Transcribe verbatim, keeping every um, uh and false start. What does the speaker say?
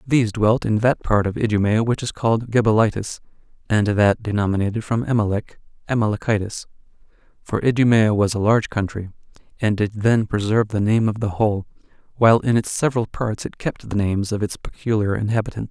These dwelt in that part of Idumea which is called Gebalitis, and that denominated from Amalek, Amalekitis. For Idumea was a large country, and did then preserve the name of the whole, while in its several parts it kept the names of its peculiar inhabitants.